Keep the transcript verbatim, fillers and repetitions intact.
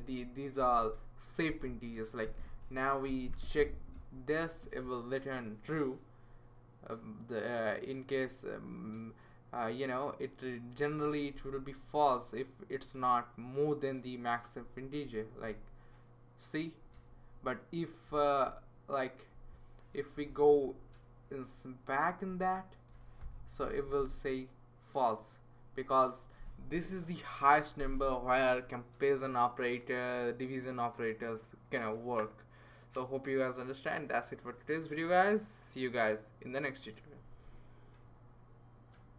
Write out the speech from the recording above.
the, these are safe integers. Like now we check this, it will return true. Uh, the, uh, in case um, uh, you know, it uh, generally it will be false if it's not more than the maximum integer, like see. But if uh, like if we go in back in that, so it will say false, because this is the highest number where comparison operator, division operators gonna work. So hope you guys understand. That's it for today's video, guys. See you guys in the next tutorial.